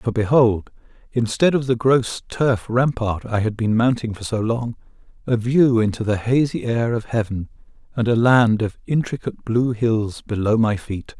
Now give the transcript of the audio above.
For behold, instead of the gross turf rampart I had been mounting for so long, a view into the hazy air of heaven, and a land of intricate blue hills below my feet.